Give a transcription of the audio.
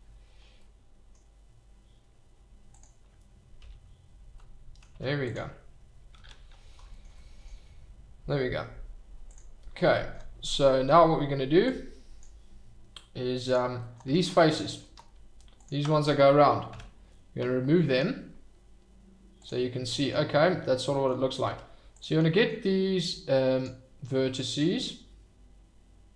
There we go. There we go. Okay, so now what we're going to do is these faces, these ones that go around, we're going to remove them so you can see, okay, that's sort of what it looks like. So you want to get these vertices,